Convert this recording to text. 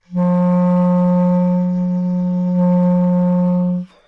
(no speech)